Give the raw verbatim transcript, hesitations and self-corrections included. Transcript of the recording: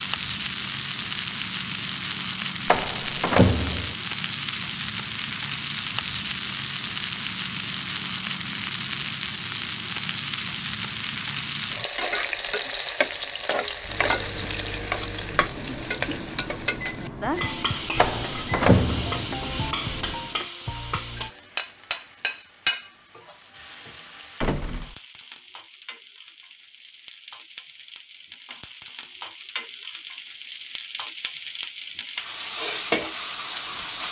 (no speech)